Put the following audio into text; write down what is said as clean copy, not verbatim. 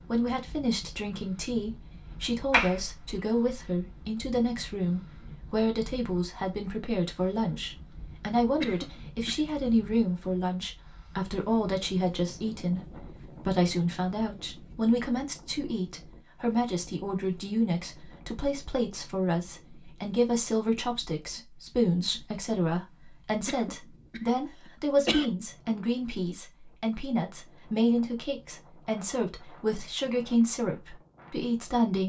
When we had finished drinking tea, she told us to go with her into the next room where the tables had been prepared for lunch, and I wondered if she had any room for lunch after all that she had just eaten, but I soon found out. When we commenced to eat, Her Majesty ordered the eunuchs to place plates for us and give us silver chopsticks, spoons, etc., and said: "Then there was beans and green peas and peanuts made into cakes and served with sugar cane syrup, to eat standing."